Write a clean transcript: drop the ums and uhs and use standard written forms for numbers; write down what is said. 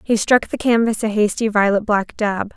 He struck the canvas a hasty violet-black dab.